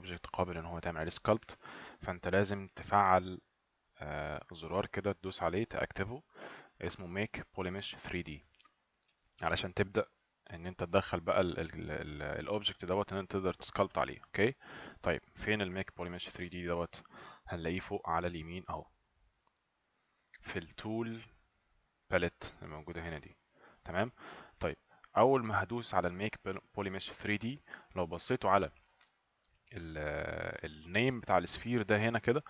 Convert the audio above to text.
اوبجكت قابل ان هو تعمل عليه سكالبت، فانت لازم تفعل زرار كده تدوس عليه تاكتفه اسمه ميك بوليمش 3D علشان تبدا ان انت تدخل بقى الاوبجكت دوت ان انت تقدر تسكالبت عليه. اوكي طيب فين الميك بوليمش 3D دوت؟ هنلاقيه فوق على اليمين اهو في التول باليت الموجوده هنا دي. تمام. طيب اول ما هدوس على الميك بوليمش 3D لو بصيتوا على النيم بتاع السفير ده هنا كده